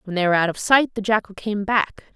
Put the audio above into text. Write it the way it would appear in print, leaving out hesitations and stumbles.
When they were out of sight, the jackal came back,